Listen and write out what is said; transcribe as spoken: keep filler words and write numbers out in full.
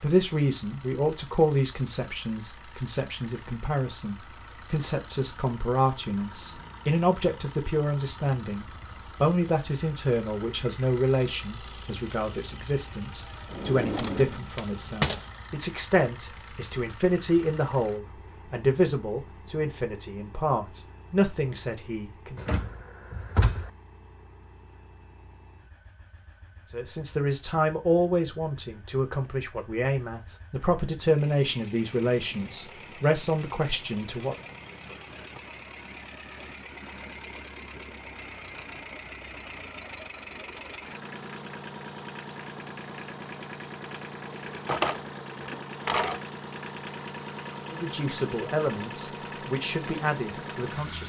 For this reason, we ought to call these conceptions conceptions of comparison, conceptus comparationis. In an object of the pure understanding, only that is internal which has no relation, as regards its existence, to anything different from itself. Its extent is to infinity in the whole, and divisible to infinity in part. Nothing, said he, can... since there is time always wanting to accomplish what we aim at. The proper determination of these relations rests on the question to what irreducible elements which should be added to the consciousness.